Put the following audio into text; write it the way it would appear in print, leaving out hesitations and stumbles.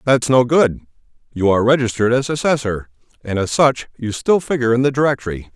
That's no good. You are registered as assessor, and as such, you still figure in the directory.